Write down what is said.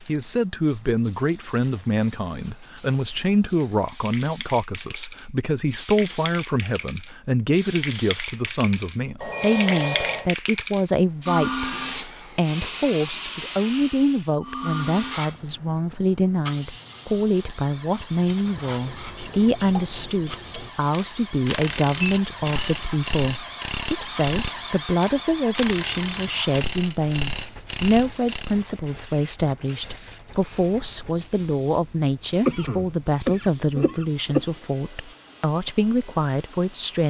He is said to have been the great friend of mankind, and was chained to a rock on Mount Caucasus because he stole fire from heaven and gave it as a gift to the sons of man. They meant that it was a right, and force could only be invoked when that right was wrongfully denied. Call it by what name you will. He understood ours to be a government of the people. If so, the blood of the revolution was shed in vain. No great principles were established, for force was the law of nature before the battles of the revolutions were fought. Art being required for its strength,